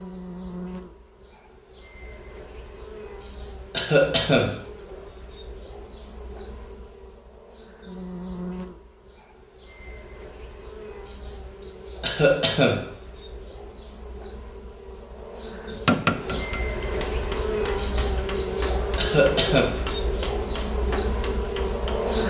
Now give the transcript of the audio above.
(no speech)